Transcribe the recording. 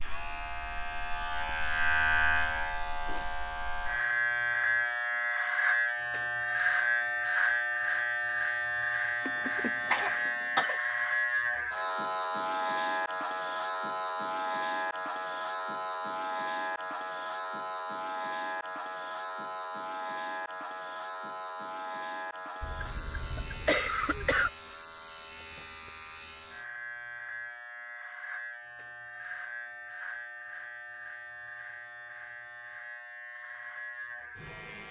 (no speech)